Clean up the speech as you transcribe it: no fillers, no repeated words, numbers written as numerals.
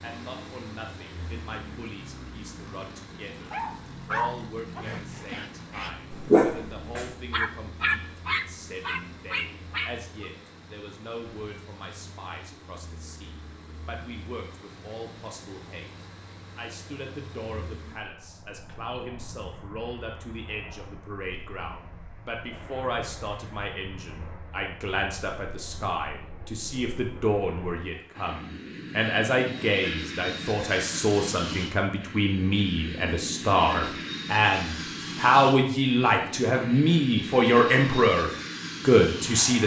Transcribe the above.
And not for nothing did my bullies piece the rod together, all working at the same time, so that the whole thing will complete in 7 days. As yet, there was no word from my spies across the sea, but we worked with all possible haste. I stood at the door of the palace as Clow himself rolled up to the edge of the parade ground. But before I started my engine, I glanced up at the sky to see if the dawn were yet come. And as I gazed, I thought I saw something come between me and a star. And how would ye like to have me for your emperor? Good to see the